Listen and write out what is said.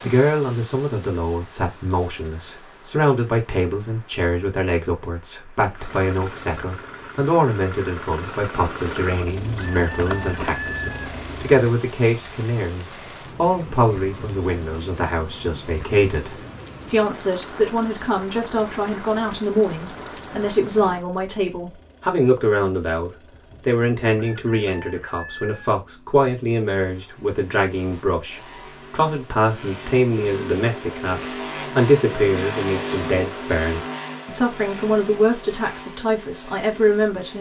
The girl on the summit of the load sat motionless, surrounded by tables and chairs with their legs upwards, backed by an oak settle, and ornamented in front by pots of geraniums, myrtles and cactuses, together with a caged canary, all probably from the windows of the house just vacated. She answered that one had come just after I had gone out in the morning, and that it was lying on my table. Having looked around about, they were intending to re-enter the copse when a fox quietly emerged with a dragging brush, trotted past them tamely as a domestic cat, and disappeared amidst some dead fern. Suffering from one of the worst attacks of typhus I ever remember to